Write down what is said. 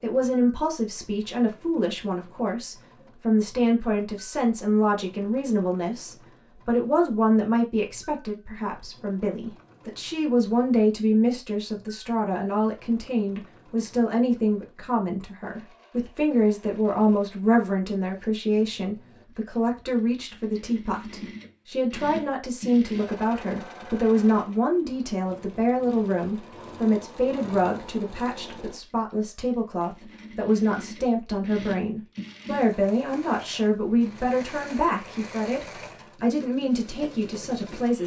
It was an impulsive speech, and a foolish one, of course, from the standpoint of sense and logic and reasonableness, but it was one that might be expected, perhaps, from Billy. That she was one day to be mistress of the Strata and all it contained was still anything but common to her. With fingers that were almost reverent in their appreciation, the collector reached for the teapot. She had tried not to seem to look about her, but there was not one detail of the bare little room, from its faded rug to the patched but spotless tablecloth, that was not stamped on her brain. "Where, Billy? I'm not sure but we'd better turn back," he fretted. "I didn't mean to take you to such a place as